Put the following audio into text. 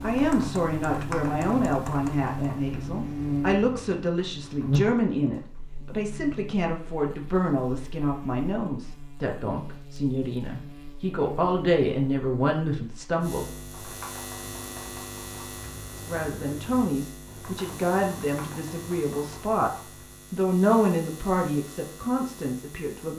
I am sorry not to wear my own Alpine hat, Aunt Hazel. I look so deliciously German in it, but I simply can't afford to burn all the skin off my nose. That donk, Signorina. He go all day and never one little stumble. Rather than Tony's, which had guided them to this agreeable spot, though no one in the party except Constance appeared to have